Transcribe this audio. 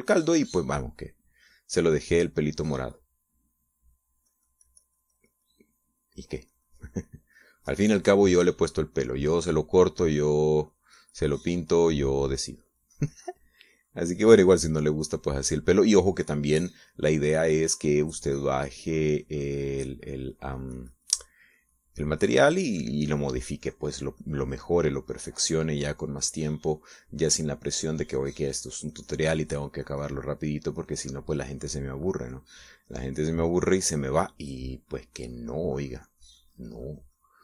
caldo y pues vamos que se lo dejé el pelito morado. ¿Y qué? Al fin y al cabo yo le he puesto el pelo. Yo se lo corto, yo se lo pinto, yo decido. Así que bueno, igual si no le gusta pues así el pelo. Y ojo que también la idea es que usted baje el material y lo modifique, pues lo mejore, lo perfeccione ya con más tiempo, ya sin la presión de que hoy que esto es un tutorial y tengo que acabarlo rapidito porque si no pues la gente se me aburre, ¿no? La gente se me aburre y se me va y pues que no, oiga, no.